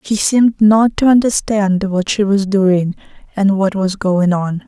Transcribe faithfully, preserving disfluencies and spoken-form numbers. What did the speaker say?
He seemed not to understand what she was doing and what was going on.